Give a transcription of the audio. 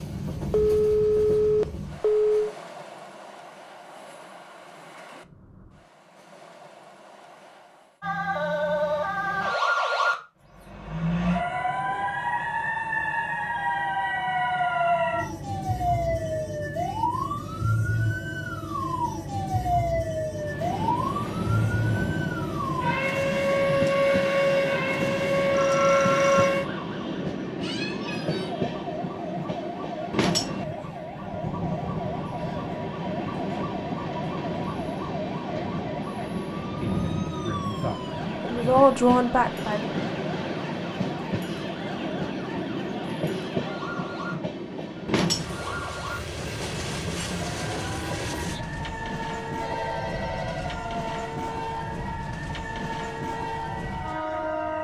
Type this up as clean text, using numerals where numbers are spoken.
All drawn back by the